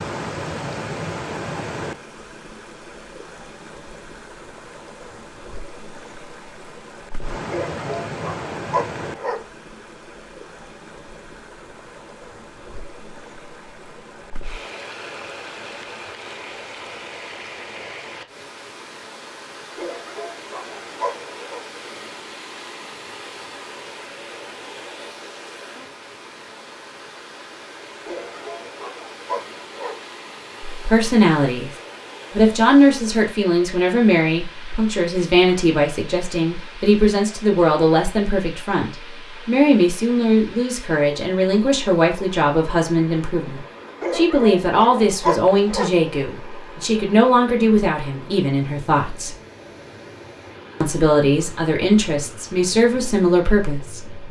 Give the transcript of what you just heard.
Personality. But if John nurses hurt feelings whenever Mary punctures his vanity by suggesting that he presents to the world a less than perfect front, Mary may soon lose courage and relinquish her wifely job of husband improver. She believed that all this was owing to Jegu, and she could no longer do without him, even in her thoughts. Responsibilities, other interests, may serve a similar purpose.